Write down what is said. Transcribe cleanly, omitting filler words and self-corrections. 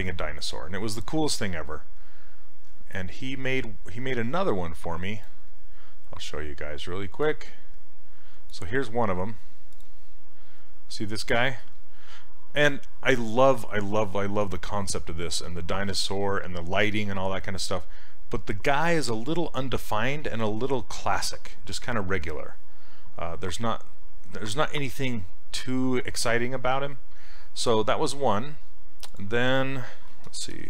a dinosaur, and it was the coolest thing ever. And he made another one for me. I'll show you guys really quick. So here's one of them. See this guy? And I love the concept of this, and the dinosaur and the lighting and all that kind of stuff. But the guy is a little undefined and a little classic, just kind of regular. There's not anything too exciting about him. So that was one. And then let's see.